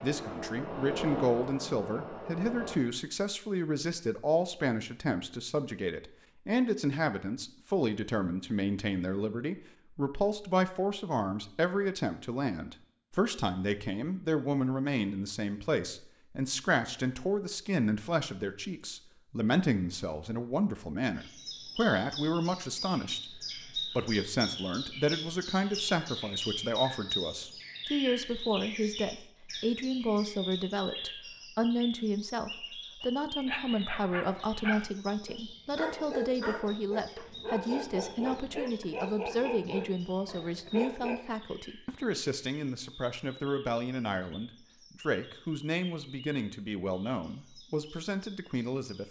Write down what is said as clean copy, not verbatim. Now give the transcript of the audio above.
This country, rich in gold and silver, had hitherto successfully resisted all Spanish attempts to subjugate it, and its inhabitants, fully determined to maintain their liberty, repulsed by force of arms every attempt to land. First time they came, their women remained in the same place, and scratched and tore the skin and flesh of their cheeks, lamenting themselves in a wonderful manner, whereat we were much astonished. But we have since learnt that it was a kind of sacrifice which they offered to us. 2 years before his death, Adrian Borlsover developed, unknown to himself, the not uncommon power of automatic writing. Not until the day before he left had Eustace an opportunity of observing Adrian Borlsover's newfound faculty. After assisting in the suppression of the rebellion in Ireland, Drake, whose name was beginning to be well known, was presented to Queen Elizabeth